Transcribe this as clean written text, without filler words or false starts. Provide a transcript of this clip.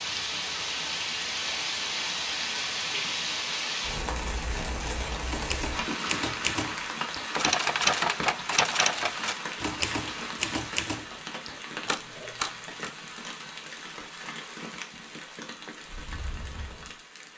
(no speech)